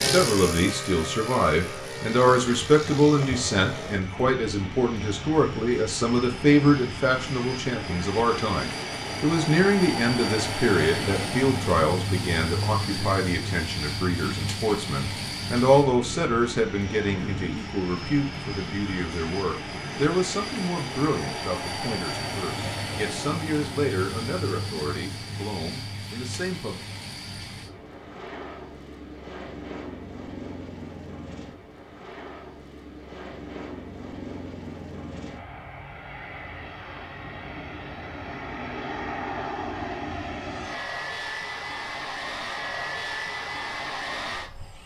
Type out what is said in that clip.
Several of these still survive, and are as respectable in descent and quite as important historically as some of the favored and fashionable champions of our time. It was nearing the end of this period that field trials began to occupy the attention of breeders and sportsmen, and although setters had been getting into equal repute for the beauty of their work, there was something more brilliant about the pointers first. Yet some years later, another authority, Blohm, in the same book.